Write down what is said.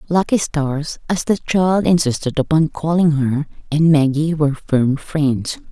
Lucky stars, as the child insisted upon calling her, and Maggie were firm friends.